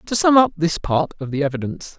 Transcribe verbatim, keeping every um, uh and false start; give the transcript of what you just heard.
To sum up this part of the evidence,